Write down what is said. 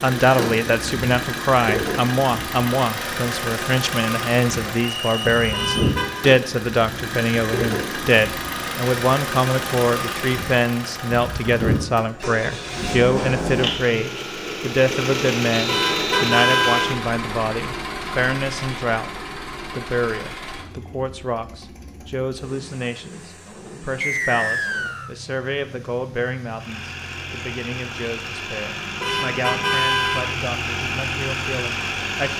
Undoubtedly, that supernatural cry, "À moi," comes from a Frenchman in the hands of these barbarians. "Dead," said the doctor, bending over him. "Dead." And with one common accord, the three friends knelt together in silent prayer. Joe in a fit of rage. The death of a good man. Benighted watching by the body. Barrenness and drought. The burial. The quartz rocks. Joe's hallucinations. The precious ballast. The survey of the gold-bearing mountains. The beginning of Joe's despair. My gallant friend, replied the doctor, with much real feeling, I